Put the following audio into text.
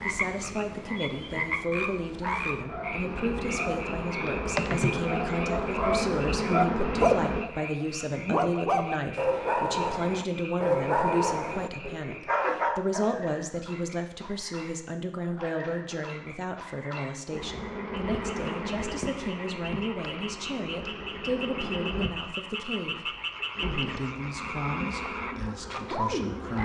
He satisfied the committee that he fully believed in freedom, and had proved his faith by his works, as he came in contact with pursuers whom he put to flight by the use of an ugly-looking knife, which he plunged into one of them, producing quite a panic. The result was that he was left to pursue his Underground Railroad journey without further molestation. The next day, just as the king was riding away in his chariot, David appeared in the mouth of the cave. "Who did these crimes?" asked the Prussian colonel.